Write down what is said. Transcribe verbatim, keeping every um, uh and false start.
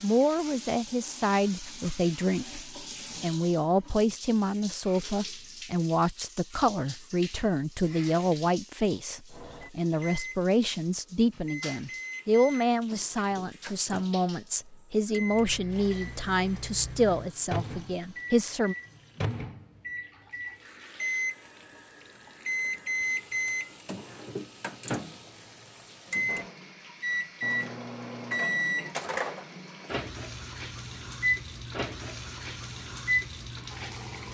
Moore was at his side with a drink, and we all placed him on the sofa and watched the colour return to the yellow white face, and the respirations deepen again. The old man was silent for some moments. His emotion needed time to still itself again. His sermon.